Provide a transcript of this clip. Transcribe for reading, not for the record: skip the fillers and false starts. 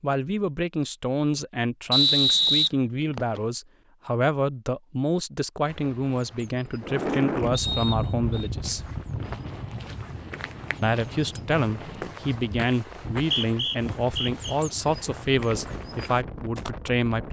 While we were breaking stones and trundling squeaking wheelbarrows, however, the most disquieting rumors began to drift in to us from our home villages. I refused to tell him. He began wheedling and offering all sorts of favors if I would betray my